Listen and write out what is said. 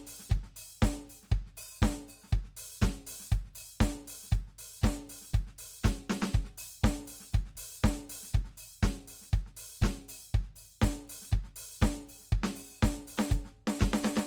(no speech)